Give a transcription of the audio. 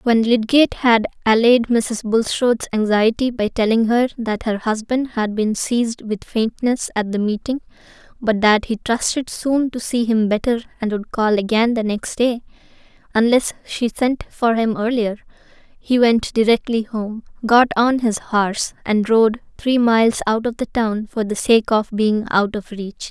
When Lydgate had allayed Mrs. Bulstrode's anxiety by telling her that her husband had been seized with faintness at the meeting, but that he trusted soon to see him better and would call again the next day, unless she sent for him earlier, he went directly home, got on his horse, and rode 3 miles out of the town for the sake of being out of reach.